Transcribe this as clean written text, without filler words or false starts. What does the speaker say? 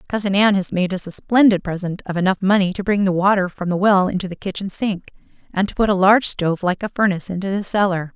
Cousin Ann has made us a splendid present of enough money to bring the water from the well into the kitchen sink, and to put a large stove like a furnace into the cellar.